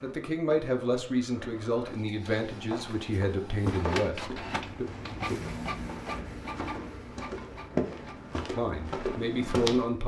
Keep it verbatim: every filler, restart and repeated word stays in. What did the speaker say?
that the king might have less reason to exult in the advantages which he had obtained in the West. Mine may be thrown on